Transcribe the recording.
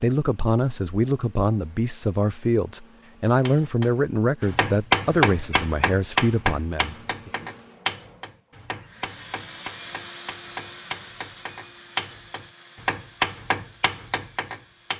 They look upon us as we look upon the beasts of our fields, and I learn from their written records that other races of Mahars feed upon men.